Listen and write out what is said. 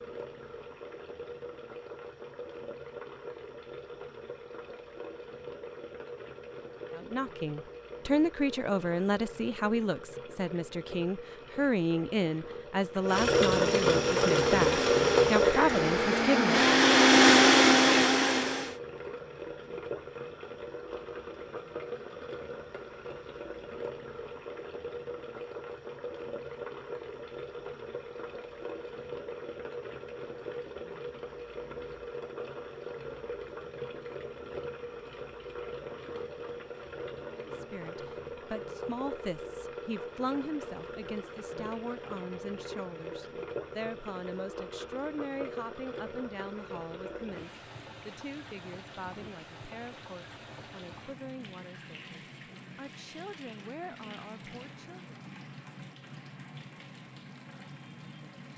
Knocking. "Turn the creature over and let us see how he looks," said Mr. King, hurrying in as the last knot of the rope was made fast. Now Providence has given but small fists. He flung himself against the stalwart arms and shoulders. Thereupon a most extraordinary hopping up and down the hall was commenced, the two figures bobbing like a pair of corks on a quivering water surface. "Our children! Where are our poor children?"